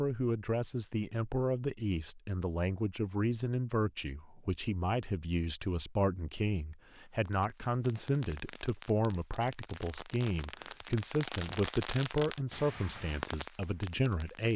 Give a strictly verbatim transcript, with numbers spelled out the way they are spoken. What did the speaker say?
who addresses the Emperor of the East in the language of reason and virtue, which he might have used to a Spartan king, had not condescended to form a practicable scheme consistent with the temper and circumstances of a degenerate age.